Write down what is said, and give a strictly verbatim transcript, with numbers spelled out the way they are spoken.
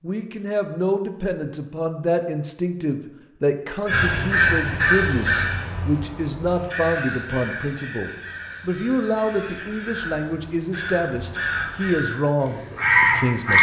We can have no dependence upon that instinctive, that constitutional goodness which is not founded upon principle. But if you allow that the English language is established, he is wrong. King's